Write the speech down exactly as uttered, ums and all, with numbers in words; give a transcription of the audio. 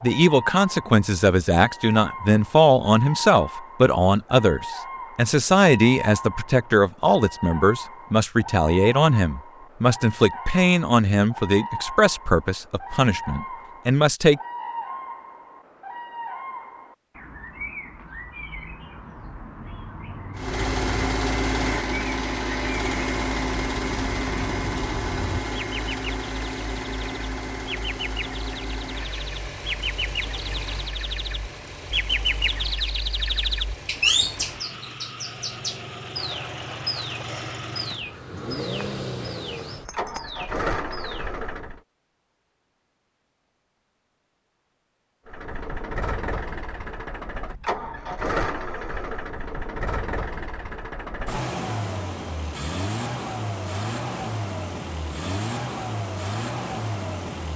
the evil consequences of his acts do not then fall on himself, but on others. And society, as the protector of all its members, must retaliate on him, must inflict pain on him for the express purpose of punishment, and must take